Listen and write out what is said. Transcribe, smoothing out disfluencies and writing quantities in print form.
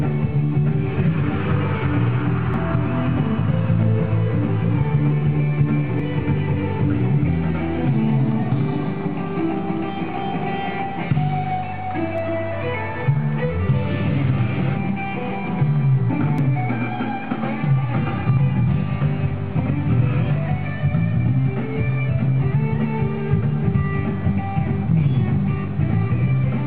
(no speech)